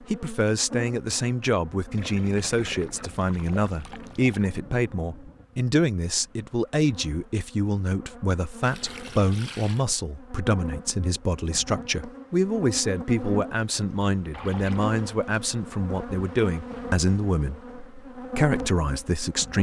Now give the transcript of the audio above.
He prefers staying at the same job with congenial associates to finding another, even if it paid more. In doing this, it will aid you if you will note whether fat, bone or muscle predominates in his bodily structure. We have always said people were absent-minded when their minds were absent from what they were doing, as in the women. Characterize this extreme